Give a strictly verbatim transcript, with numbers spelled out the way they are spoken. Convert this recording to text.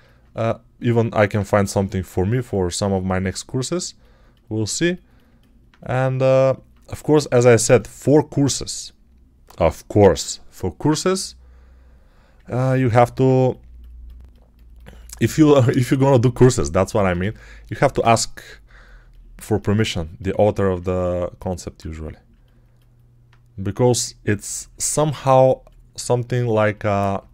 Uh, even I can find something for me for some of my next courses. We'll see. And uh, of course, as I said, for courses, of course, for courses, uh, you have to, if you if you're gonna do courses, that's what I mean. You have to ask for permission, the author of the concept usually, because it's somehow something like a